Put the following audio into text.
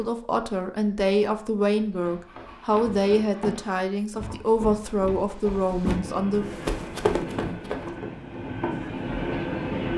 of Ottar and they of the Wainburg, how they had the tidings of the overthrow of the Romans on the